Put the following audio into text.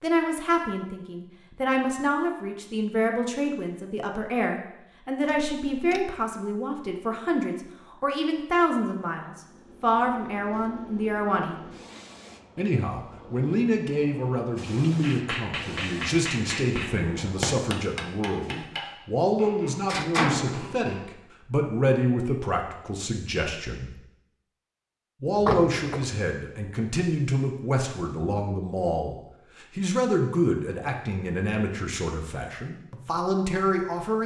Then I was happy in thinking that I must now have reached the invariable trade winds of the upper air, and that I should be very possibly wafted for hundreds or even thousands of miles, far from Erewhon and the Irwani. Anyhow, when Lena gave a rather gloomy account of the existing state of things in the suffragette world, Waldo was not merely sympathetic, but ready with a practical suggestion. Waldo shook his head and continued to look westward along the Mall. He's rather good at acting in an amateur sort of fashion. Voluntary offering?